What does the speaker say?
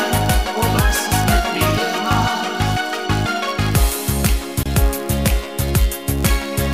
(no speech)